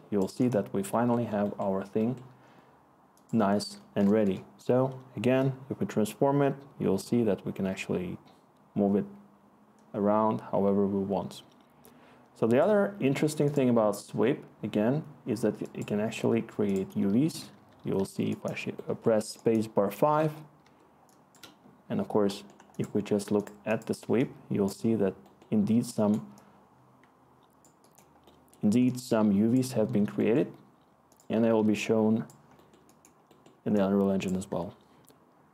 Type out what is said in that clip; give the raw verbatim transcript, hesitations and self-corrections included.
you'll see that we finally have our thing nice and ready. So again, if we transform it, you'll see that we can actually move it around however we want. So the other interesting thing about Sweep, again, is that it can actually create U Vs. You'll see if I press spacebar five, and of course, if we just look at the sweep, you'll see that indeed some indeed some U Vs have been created, and they will be shown in the Unreal Engine as well.